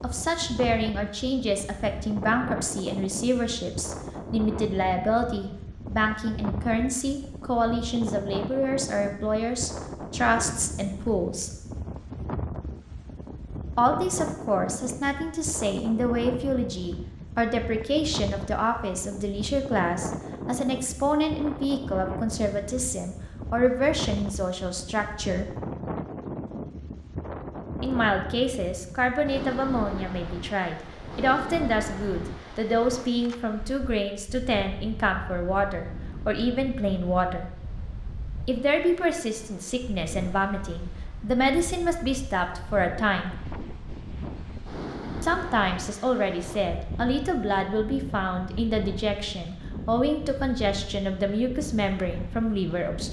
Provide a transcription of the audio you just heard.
of such bearing are changes affecting bankruptcy and receiverships, limited liability, banking and currency, coalitions of laborers or employers, trusts, and pools. All this, of course, has nothing to say in the way of eulogy or deprecation of the office of the leisure class as an exponent and vehicle of conservatism or reversion in social structure. In mild cases, carbonate of ammonia may be tried. It often does good, the dose being from 2 grains to 10 in camphor water, or even plain water. If there be persistent sickness and vomiting, the medicine must be stopped for a time. Sometimes, as already said, a little blood will be found in the dejection owing to congestion of the mucous membrane from liver obstruction.